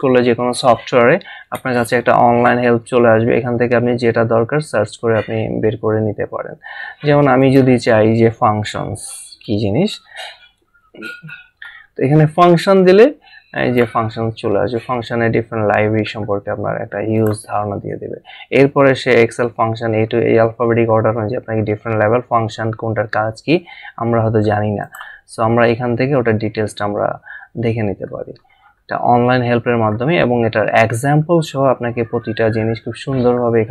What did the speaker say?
করলে যে কোনো সফটওয়্যারে আপনার কাছে একটা অনলাইন হেল্প চলে আসবে, এখান থেকে আপনি যেটা দরকার সার্চ করে আপনি বের করে নিতে পারেন। যেমন আমি যদি চাই যে ফাংশনস কি জিনিস, তো এখানে ফাংশন দিলে এই যে ফাংশন চলে আসবে, ফাংশনের ডিফারেন্ট লাইব্রেরি সম্পর্কে আপনার একটা হিউজ ধারণা দিয়ে দেবে। এরপরে সে এক্সেল ফাংশন এই অ্যালফাবেটিক অর্ডার অনুযায়ী আপনাকে ডিফারেন্ট লেভেল ফাংশন কোনটার কাজ কি আমরা হয়তো জানি না, সো আমরা এখান থেকে ওটার ডিটেলসটা আমরা দেখে নিতে পারি এটা অনলাইন হেল্পের মাধ্যমে, এবং এটার এক্সাম্পল সহ আপনাকে প্রতিটা জিনিস খুব সুন্দরভাবে